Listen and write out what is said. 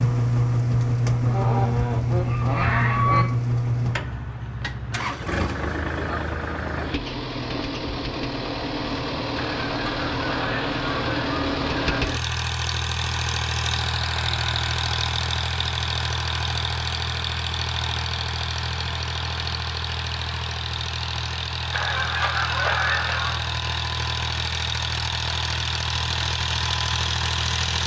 (no speech)